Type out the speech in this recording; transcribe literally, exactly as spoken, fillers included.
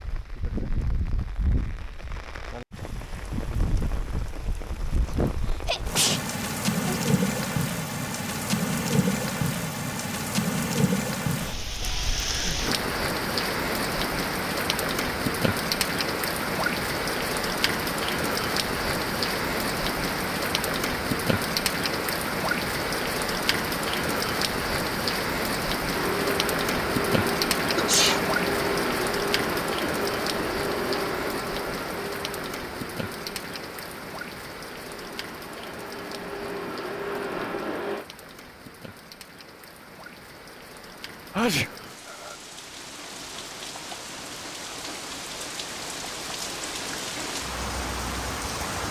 Hadi.